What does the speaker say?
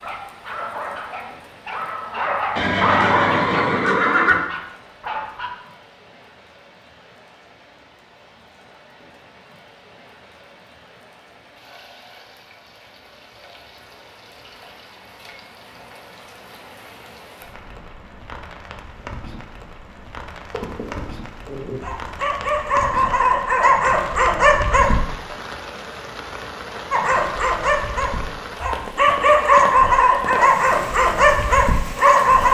(no speech)